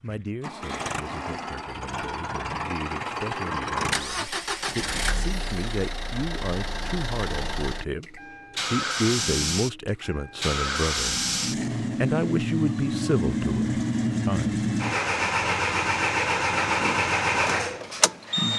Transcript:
My dear sir, this is a perfect indeed, especially it seems to me that you are too hard on poor Tib. He is a most excellent son and brother, and I wish you would be civil to him.